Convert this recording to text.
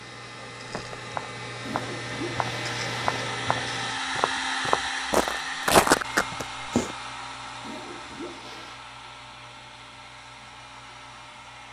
(no speech)